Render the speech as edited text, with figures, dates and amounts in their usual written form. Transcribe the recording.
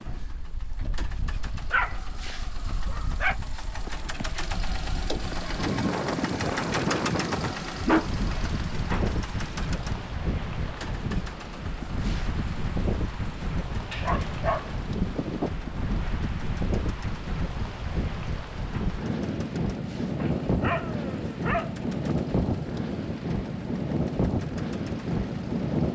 (no speech)